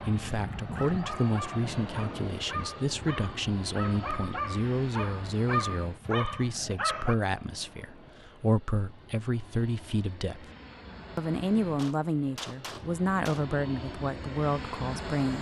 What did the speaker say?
In fact, according to the most recent calculations, this reduction is only 0.0000436 per atmosphere, or per every 30 feet of depth. Of an annual and loving nature was not overburdened with what the world calls brain.